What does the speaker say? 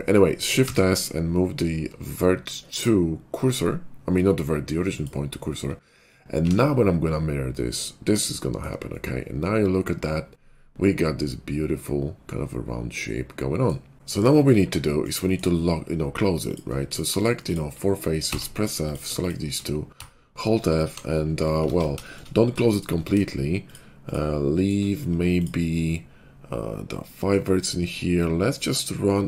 Anyway, Shift S and move the vert to cursor. I mean, not the vert, the origin point to cursor. And now when I'm going to mirror this is going to happen, okay? And now you look at that, we got this beautiful kind of a round shape going on. So now what we need to do is we need to lock, close it, right? So select, 4 faces, press F, select these 2, hold F, and well, don't close it completely. Leave maybe the 5 verts in here. Let's just run